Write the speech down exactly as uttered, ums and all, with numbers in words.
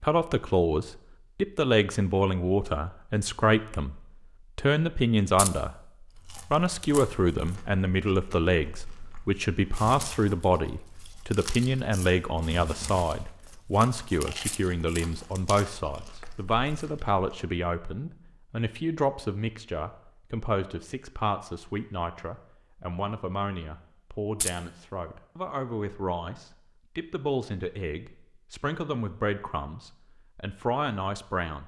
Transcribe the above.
Cut off the claws, dip the legs in boiling water and scrape them. Turn the pinions under. Run a skewer through them and the middle of the legs, which should be passed through the body, to the pinion and leg on the other side, one skewer securing the limbs on both sides. The veins of the palate should be opened, and a few drops of mixture, composed of six parts of sweet nitra and one of ammonia, poured down its throat. Cover over with rice, dip the balls into egg, sprinkle them with breadcrumbs, and fry a nice brown.